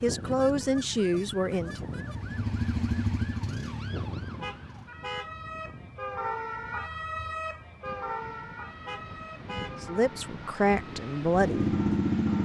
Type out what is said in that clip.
His clothes and shoes were in. His lips were cracked and bloody.